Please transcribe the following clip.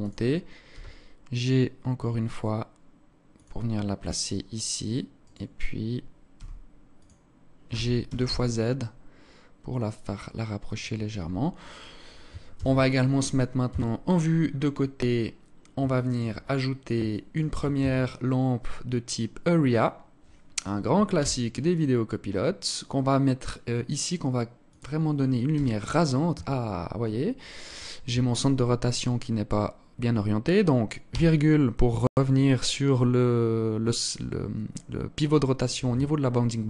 monter. J'ai encore une fois pour venir la placer ici. Et puis j'ai 2 fois Z pour la rapprocher légèrement. On va également se mettre maintenant en vue de côté. On va venir ajouter une première lampe de type Area, un grand classique des vidéos copilotes, qu'on va mettre ici, qu'on va vraiment donner une lumière rasante. Ah, vous voyez, j'ai mon centre de rotation qui n'est pas bien orienté, donc virgule pour revenir sur le pivot de rotation au niveau de la bounding